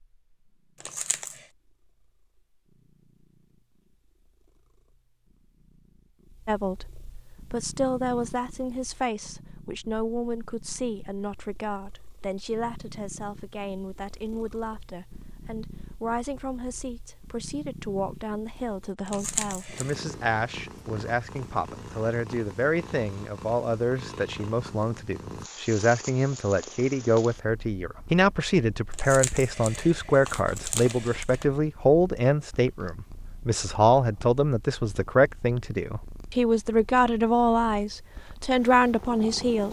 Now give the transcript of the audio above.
Devilled, but still there was that in his face which no woman could see and not regard. Then she laughed at herself again with that inward laughter, and, rising from her seat, proceeded to walk down the hill to the hotel. For Mrs. Ashe was asking Papa to let her do the very thing of all others that she most longed to do. She was asking him to let Katie go with her to Europe. He now proceeded to prepare and paste on 2 square cards, labeled respectively Hold and Stateroom. Mrs. Hall had told him that this was the correct thing to do. He was the regarded of all eyes, turned round upon his heel,